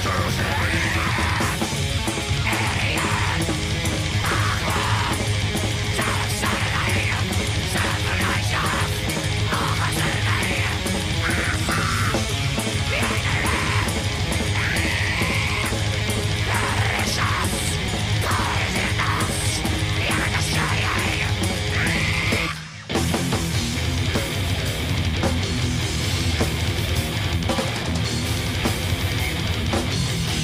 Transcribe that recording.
(no speech)